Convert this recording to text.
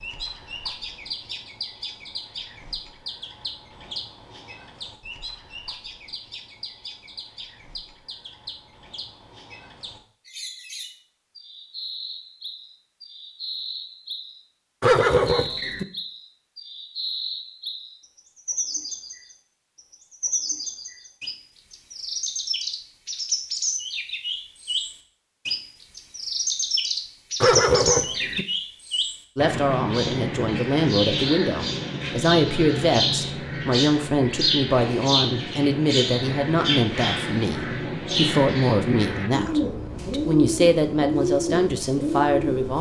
Left our omelet and had joined the landlord at the window. As I appeared vexed, my young friend took me by the arm and admitted that he had not meant that for me. He thought more of me than that. When you say that Mademoiselle Stangerson fired her revolver,